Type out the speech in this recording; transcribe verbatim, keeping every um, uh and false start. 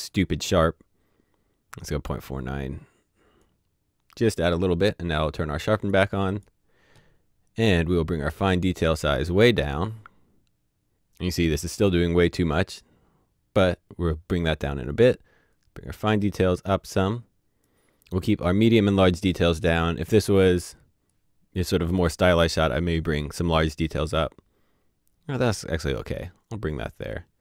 stupid sharp. Let's go zero point four nine. Just add a little bit, and now we'll turn our sharpen back on. And we will bring our fine detail size way down. And you see this is still doing way too much, but we'll bring that down in a bit. Bring our fine details up some. We'll keep our medium and large details down. If this was a sort of a more stylized shot, I may bring some large details up. Oh, that's actually okay. I'll bring that there.